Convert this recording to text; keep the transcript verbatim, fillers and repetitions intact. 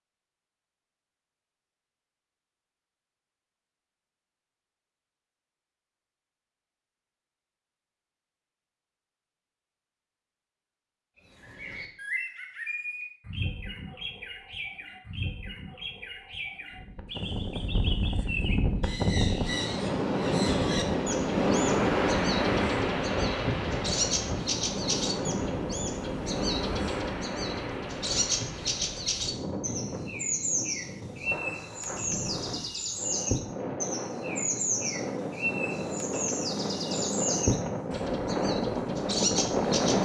(no speech)